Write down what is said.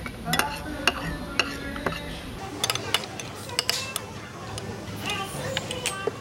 (no speech)